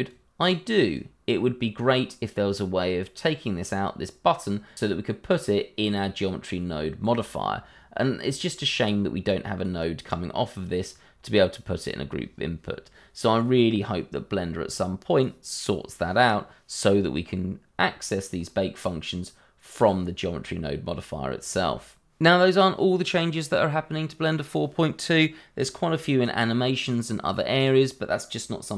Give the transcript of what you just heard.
I do. It would be great if there was a way of taking this out, this button, so that we could put it in our geometry node modifier. And it's just a shame that we don't have a node coming off of this to be able to put it in a group input. So I really hope that Blender at some point sorts that out so that we can access these bake functions from the geometry node modifier itself. Now, those aren't all the changes that are happening to Blender 4.2. There's quite a few in animations and other areas, but that's just not something